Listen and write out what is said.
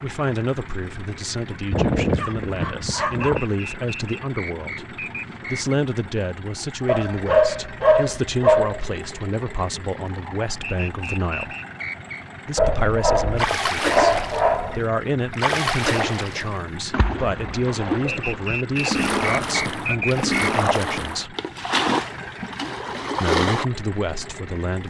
We find another proof of the descent of the Egyptians from Atlantis in their belief as to the underworld. This land of the dead was situated in the west, hence the tombs were all placed, whenever possible, on the west bank of the Nile. This papyrus is a medical treatise. There are in it no incantations or charms, but it deals in reasonable remedies, draughts, unguents, and injections. Now we're looking to the west for the land of